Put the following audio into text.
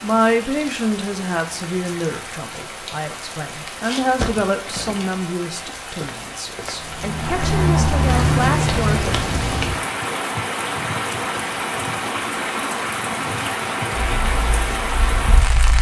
My patient has had severe nerve trouble, I explained, and has developed somnambulistic tendencies. And catching Mr. Well's last words.